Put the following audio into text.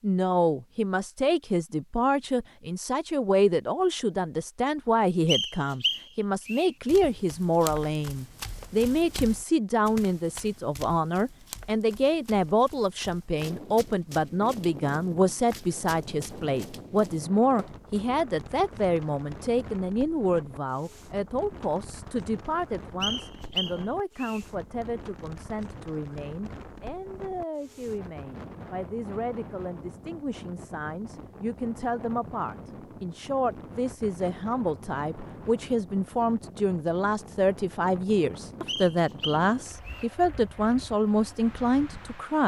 No, he must take his departure in such a way that all should understand why he had come. He must make clear his moral aim. They made him sit down in the seat of honor, and again a bottle of champagne, opened but not begun, was set beside his plate. What is more, he had at that very moment taken an inward vow at all costs to depart at once, and on no account whatever to consent to remain, and he remained. By these radical and distinguishing signs, you can tell them apart. In short, this is a humble type which has been formed during the last 35 years. After that glass, he felt at once almost inclined to cry.